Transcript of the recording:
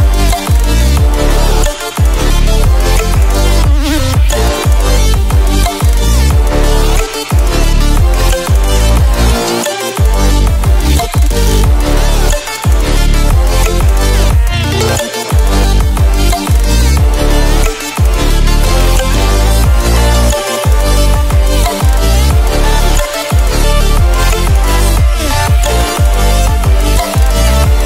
(no speech)